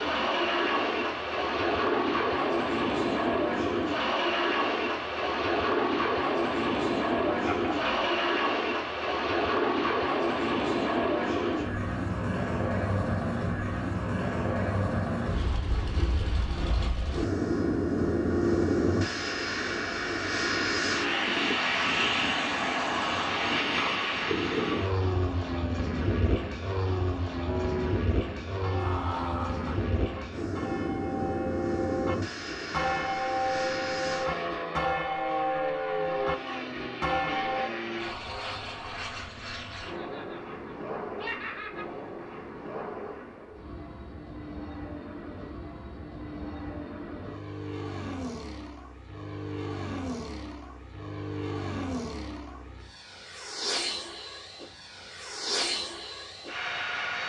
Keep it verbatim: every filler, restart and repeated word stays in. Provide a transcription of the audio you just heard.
(no speech)